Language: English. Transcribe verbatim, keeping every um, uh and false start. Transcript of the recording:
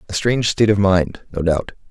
A strange state of mind, no doubt.